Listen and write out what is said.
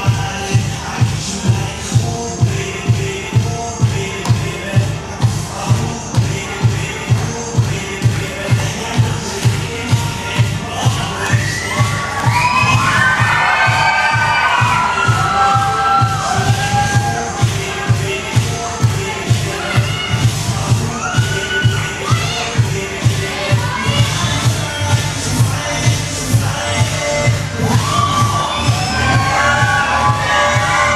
(no speech)